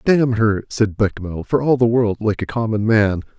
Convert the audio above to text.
"Damn her," said Bechamel, for all the world like a common man.